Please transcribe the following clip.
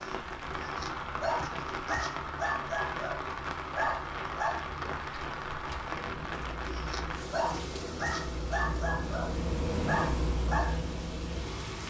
(no speech)